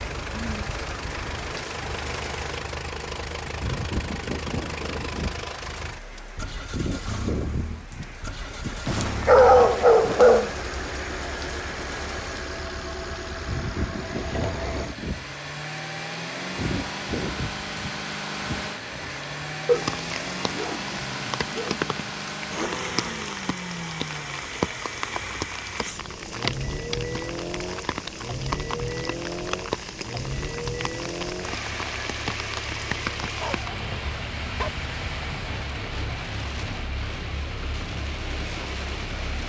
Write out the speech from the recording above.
Mhm. Mhm.